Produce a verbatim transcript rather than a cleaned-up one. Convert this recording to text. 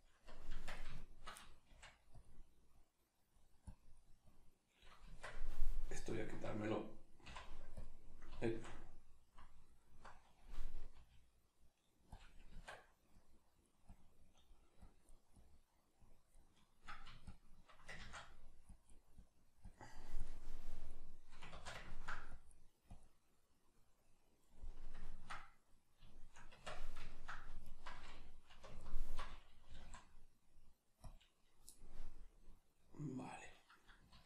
Esto voy a quitármelo. Hey. Vale.